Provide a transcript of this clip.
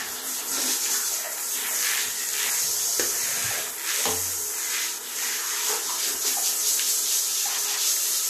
(no speech)